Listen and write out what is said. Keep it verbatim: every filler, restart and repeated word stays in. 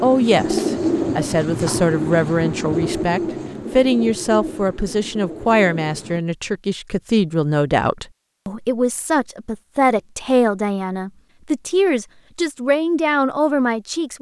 "Oh, yes," I said with a sort of reverential respect, fitting yourself for a position of choir master in a Turkish cathedral, no doubt. Oh, it was such a pathetic tale, Diana. The tears just rained down over my cheeks